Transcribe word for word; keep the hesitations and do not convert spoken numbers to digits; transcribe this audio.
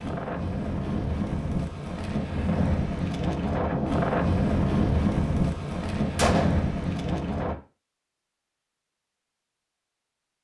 (no speech)